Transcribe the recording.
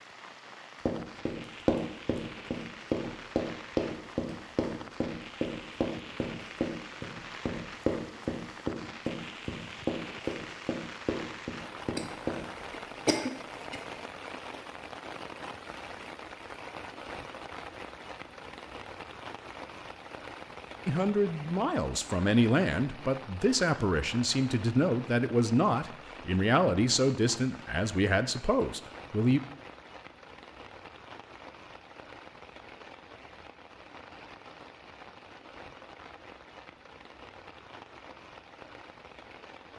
Miles from any land, but this apparition seemed to denote that it was not, in reality, so distant as we had supposed. Will you...